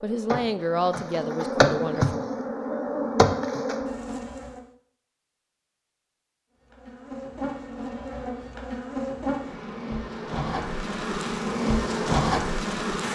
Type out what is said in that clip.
but his languor altogether was quite wonderful.